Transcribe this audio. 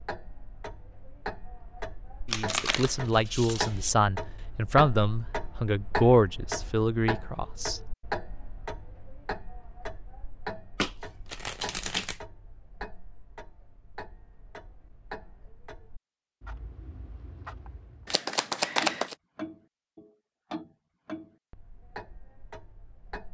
that glistened like jewels in the sun. In front of them hung a gorgeous filigree cross.